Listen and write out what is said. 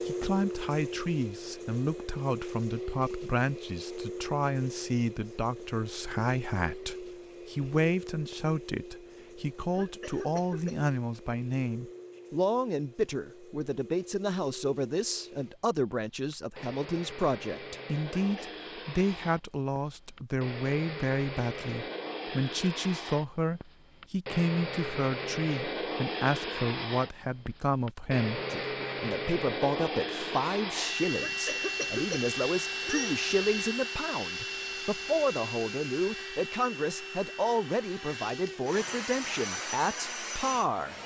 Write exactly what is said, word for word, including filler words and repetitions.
He climbed high trees and looked out from the top branches to try and see the doctor's high hat. He waved and shouted. He called to all the animals by name. Long and bitter were the debates in the house over this and other branches of Hamilton's project. Indeed, they had lost their way very badly. When Chi-Chi saw her, he came into her tree and asked her what had become of him. And the paper bought up at five shillings, and even as low as two shillings in the pound, before the holder knew that Congress had already provided for its redemption at par.